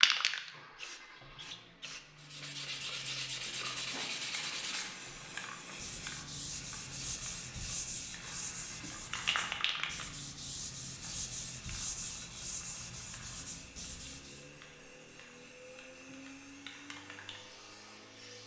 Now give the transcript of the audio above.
(no speech)